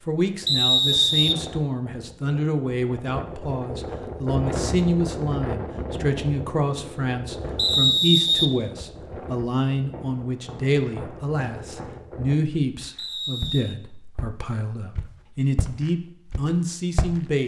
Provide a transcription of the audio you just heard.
For weeks now, this same storm has thundered away without pause along a sinuous line stretching across France from east to west, a line on which daily, alas, new heaps of dead are piled up. In its deep, unceasing base,